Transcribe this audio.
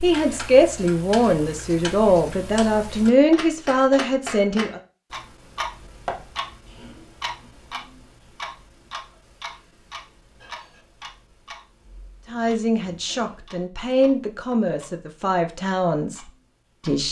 He had scarcely worn the suit at all, but that afternoon his father had sent him advertising had shocked and pained the commerce of the 5 Towns.